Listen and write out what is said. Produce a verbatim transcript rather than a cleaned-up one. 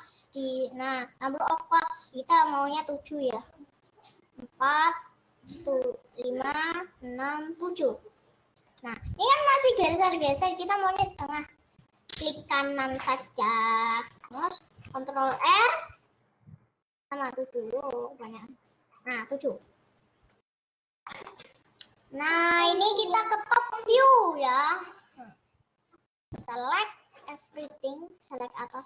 cups. Di, nah, number of cups kita maunya tujuh ya. empat, lima, enam, tujuh. Nah, ini kan masih geser-geser, kita maunya di tengah. Klik kanan saja. Terus Ctrl R sama tujuh. Oh, banyak. Nah, tujuh. Nah, ini kita ke top view ya. Select everything, select atas